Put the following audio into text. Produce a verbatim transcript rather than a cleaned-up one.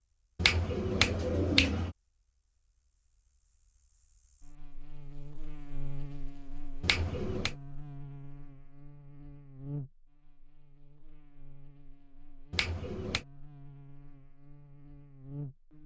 (no speech)